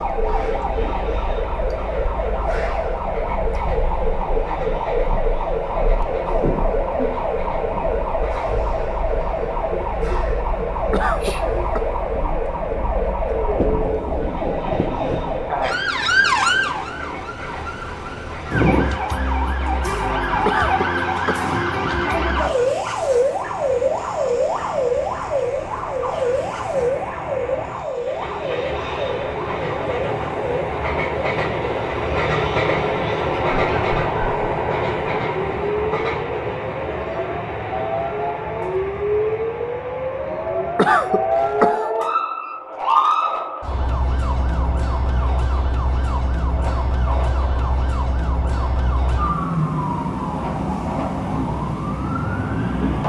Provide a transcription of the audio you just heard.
(no speech)